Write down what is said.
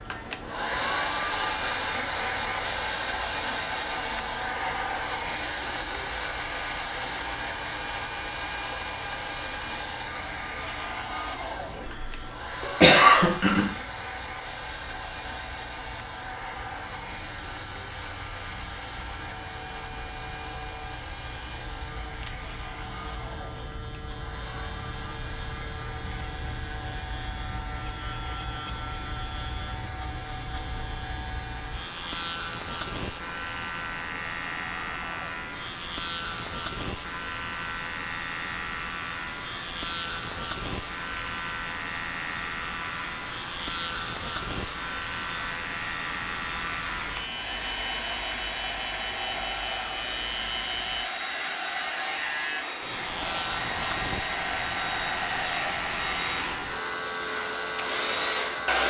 (no speech)